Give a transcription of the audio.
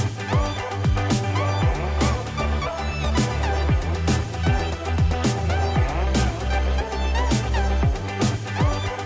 (no speech)